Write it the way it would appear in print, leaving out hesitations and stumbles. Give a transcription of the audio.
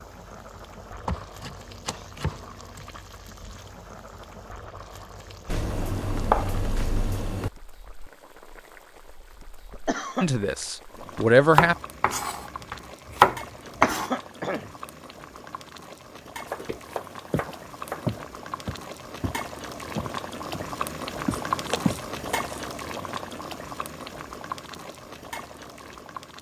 To this, whatever happens.